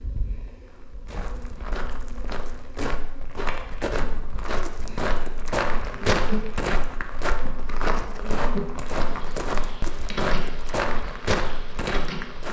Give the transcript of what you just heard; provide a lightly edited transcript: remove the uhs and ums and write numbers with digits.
(no speech)